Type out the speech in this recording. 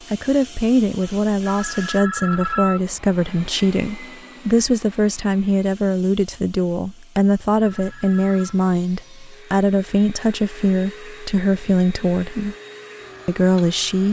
I could have paid it with what I lost to Judson before I discovered him cheating. This was the first time he had ever alluded to the duel, and the thought of it in Mary's mind added a faint touch of fear to her feeling toward him. The girl is she?